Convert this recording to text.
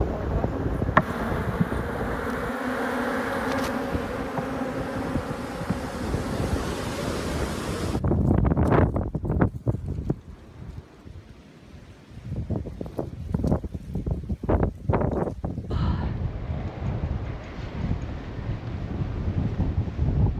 (no speech)